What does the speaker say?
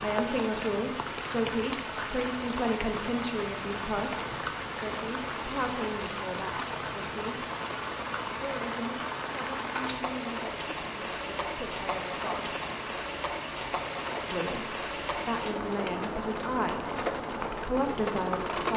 I am King O'Toole, says he, Prince and Plenipotentiary of these parts, says he. How can you call that, says he. There is the most stubborn which I ever saw. Really, that was the man, but his eyes, collector's eyes,